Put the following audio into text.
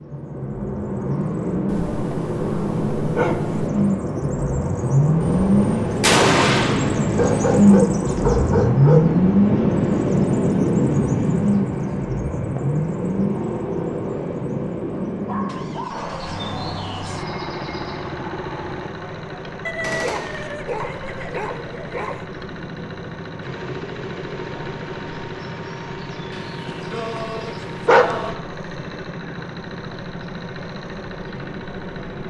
(no speech)